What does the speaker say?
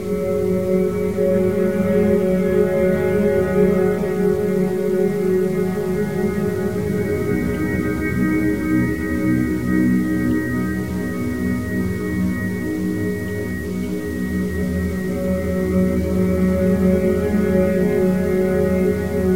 (no speech)